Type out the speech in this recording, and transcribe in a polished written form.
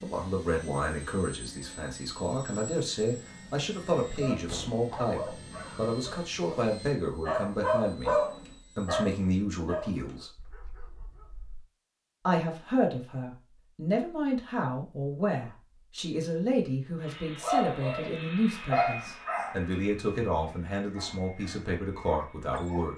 The bottle of red wine encourages these fancies, Clark, and I dare say I should have thought a page of small pipe, but I was cut short by a beggar who had come behind me and was making the usual appeals. I have heard of her. Never mind how or where. She is a lady who has been celebrated in the newspapers. And Villiers took it off and handed the small piece of paper to Clark without a word.